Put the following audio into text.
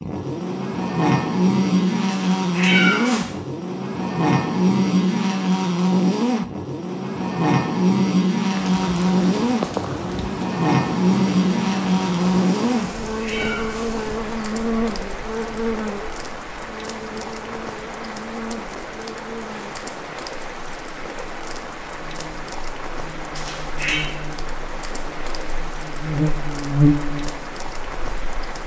(no speech)